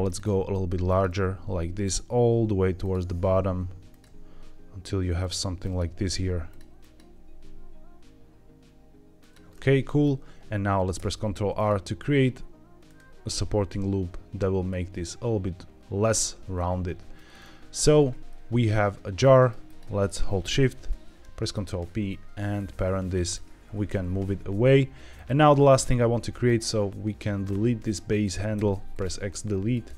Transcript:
Let's go a little bit larger like this, all the way towards the bottom until you have something like this here. Okay, cool. And now let's press Ctrl R to create a supporting loop that will make this a little bit less rounded. So we have a jar. Let's hold Shift, press Ctrl P and parent this. We can move it away. And now the last thing I want to create, so we can delete this base handle, press X delete.